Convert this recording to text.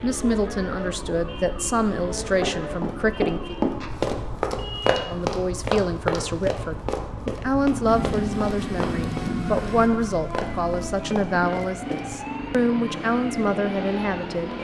Miss Middleton understood that some illustration from the cricketing field on the boy's feeling for Mr. Whitford, with Alan's love for his mother's memory, but one result could follow such an avowal as this. The room which Alan's mother had inhabited